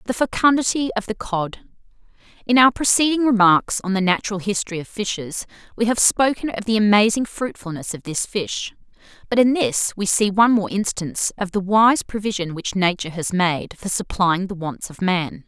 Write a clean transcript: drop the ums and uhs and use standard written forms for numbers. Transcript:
The fecundity of the cod. In our preceding remarks on the natural history of fishes, we have spoken of the amazing fruitfulness of this fish. But in this, we see one more instance of the wise provision which nature has made for supplying the wants of man.